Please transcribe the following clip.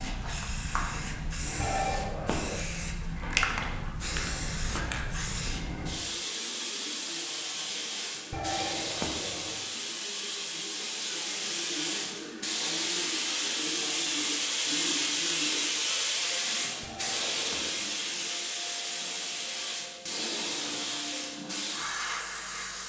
(no speech)